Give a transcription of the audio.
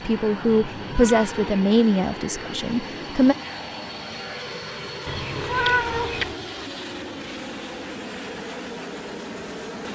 people who, possessed with a mania of discussion,